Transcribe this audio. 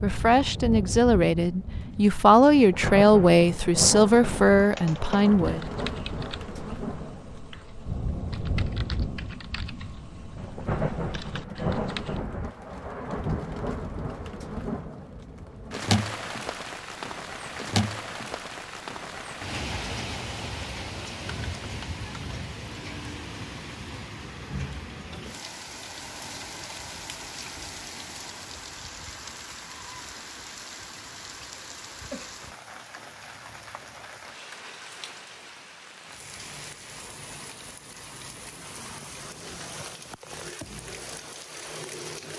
Refreshed and exhilarated, you follow your trail way through silver fir and pine wood.